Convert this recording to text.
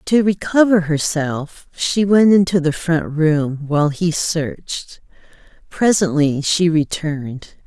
To recover herself, she went into the front room while he searched. Presently she returned.